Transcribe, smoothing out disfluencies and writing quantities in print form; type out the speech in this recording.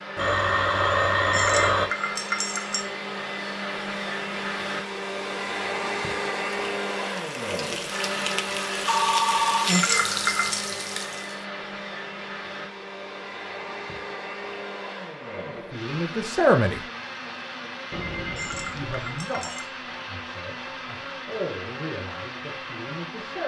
Beginning of the ceremony. You have not, I said, at all realized the feeling of the ceremony.